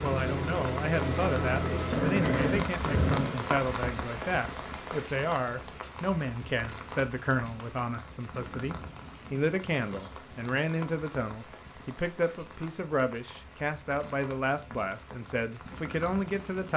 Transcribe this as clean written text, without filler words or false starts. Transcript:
Well, I don't know. I hadn't thought of that. But anyway, they can't make trunks and saddlebags like that. If they are, no man can, said the colonel with honest simplicity. He lit a candle and ran into the tunnel. He picked up a piece of rubbish cast out by the last blast and said, "If we could only get to the